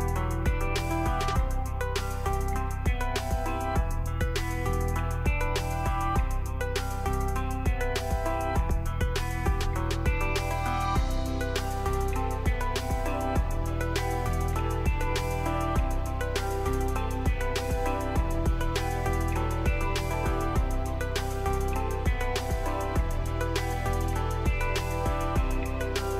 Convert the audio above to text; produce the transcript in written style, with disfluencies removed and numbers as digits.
(no speech)